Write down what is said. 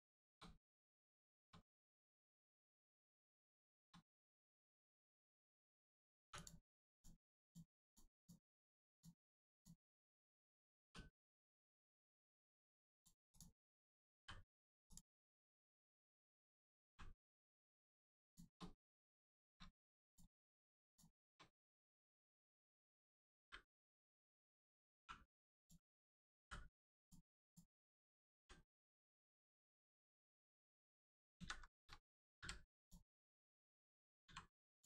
(no speech)